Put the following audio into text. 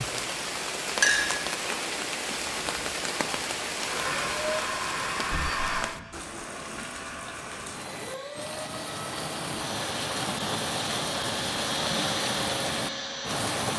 (no speech)